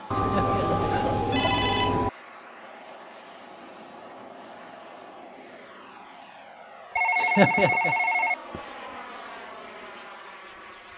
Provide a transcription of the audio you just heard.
(no speech)